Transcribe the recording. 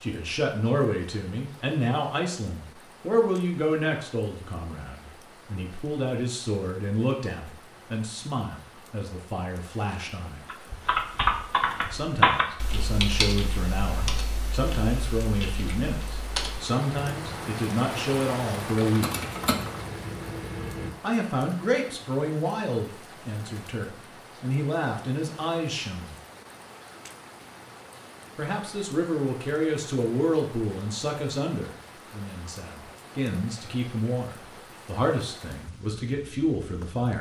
She has shut Norway to me, and now Iceland. Where will you go next, old comrade? And he pulled out his sword and looked at it, and smiled as the fire flashed on it. Sometimes the sun showed for an hour, sometimes for only a few minutes. Sometimes it did not show at all for a week. I have found grapes growing wild, answered Turk, and he laughed and his eyes shone. Perhaps this river will carry us to a whirlpool and suck us under, the men said. Skins to keep them warm. The hardest thing was to get fuel for the fire.